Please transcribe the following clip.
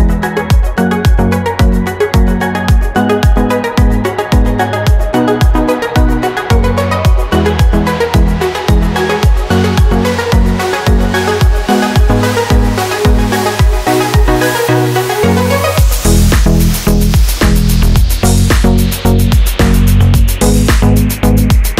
(no speech)